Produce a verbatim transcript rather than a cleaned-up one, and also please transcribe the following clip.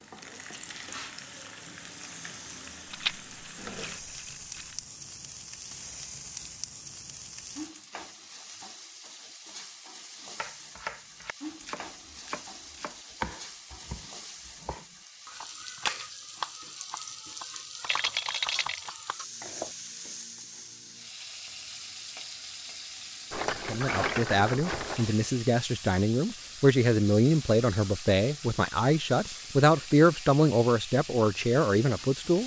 Up Fifth Avenue into Missus Gaster's dining room, where she has a million played on her buffet with my eyes shut, without fear of stumbling over a step or a chair or even a footstool.